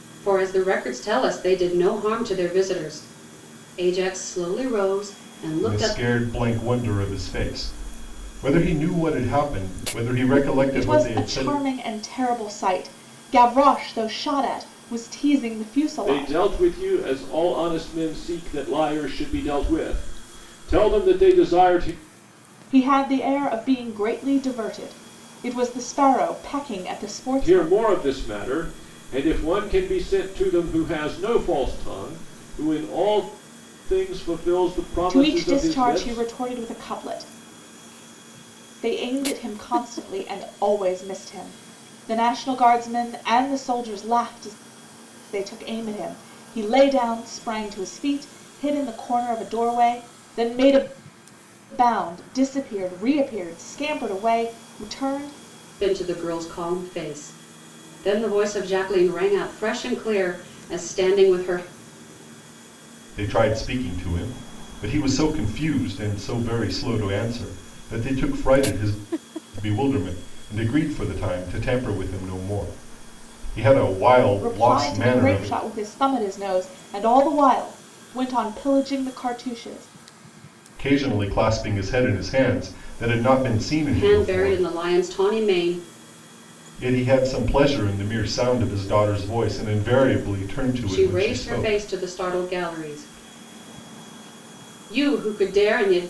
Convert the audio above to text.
for as the records tell us, they did no harm to their visitors. Ajax slowly rose and looked up. A scared blank wonder of his face. Whether he knew what had happened, whether he recollected what they had said. It was a charming and terrible sight. Gavroche, though shot at, was teasing the Fusillade. They dealt with you as all honest men seek that liars should be dealt with. Tell them that they desired him. He had the air of being greatly diverted. It was the sparrow pecking at the sportsman. Hear more of this matter, and if one can be sent to them who has no false tongue, who in all things fulfills the promises of his lips. To each discharge he retorted with a couplet. They aimed at him constantly and always missed him. The National Guardsmen and the soldiers laughed as they took aim at him. He lay down, sprang to his feet, hid in the corner of a doorway, then made a bound, disappeared, reappeared, scampered away, returned into the girl's calm face. Then the voice of Jacqueline rang out fresh and clear as standing with her. They tried speaking to him, but he was so confused and so very slow to answer that they took fright at his bewilderment and agreed for the time to tamper with him no more. He had a wild, lost manner of it. Replied to the grape shot with his thumb at his nose, and all the while went on pillaging the cartouches, occasionally clasping his head in his hands that had not been seen in him before. Hand buried in the lion's tawny mane. Yet he had some pleasure in the mere sound of his daughter's voice, and invariably turned to it when she spoke. She raised her face to the startled galleries. You who could dare and yet